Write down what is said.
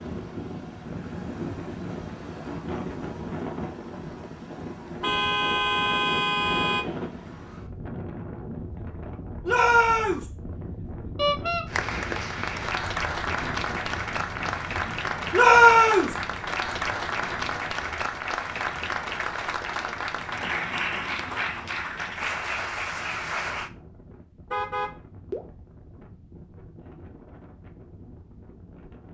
Loose! Loose!